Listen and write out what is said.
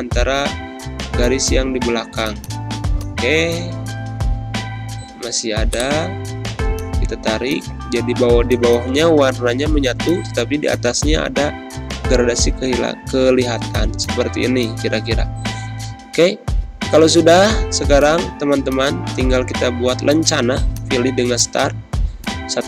antara garis yang di belakang. Oke, masih ada, kita tarik. Jadi di bawahnya warnanya menyatu, tetapi di atasnya ada gradasi kelihatan seperti ini kira-kira. Oke, kalau sudah, sekarang teman-teman tinggal kita buat lencana, pilih dengan start.